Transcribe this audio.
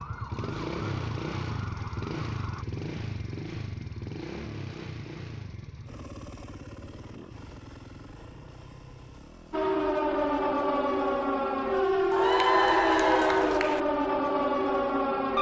(no speech)